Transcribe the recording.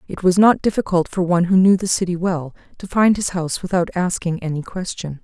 It was not difficult for one who knew the city well to find his house without asking any question.